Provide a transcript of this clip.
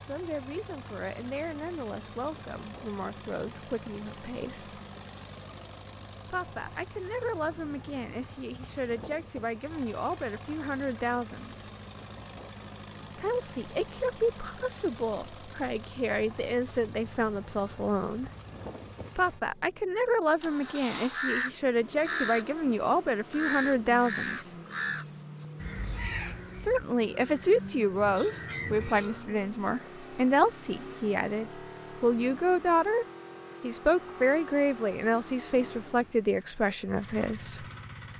some good reason for it, and they are nonetheless welcome, remarked Rose, quickening her pace. Papa, I could never love him again if he should eject you by giving you all but a few $100,000. Elsie, it can't be possible, cried Carrie the instant they found themselves alone. Papa, I could never love him again if he should eject you by giving you all but a few $100,000. Certainly, if it suits you, Rose, replied Mr. Dinsmore. And Elsie, he added, will you go, daughter? He spoke very gravely, and Elsie's face reflected the expression of his.